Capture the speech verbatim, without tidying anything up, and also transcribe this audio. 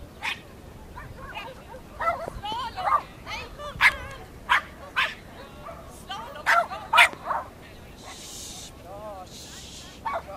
(no speech)